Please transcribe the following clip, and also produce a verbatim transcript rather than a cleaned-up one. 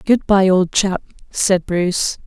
"Goodbye, old chap," said Bruce.